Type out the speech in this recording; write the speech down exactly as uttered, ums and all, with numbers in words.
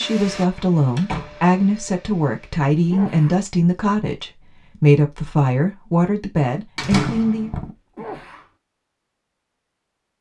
She was left alone. Agnes set to work tidying and dusting the cottage, made up the fire, watered the bed, and cleaned the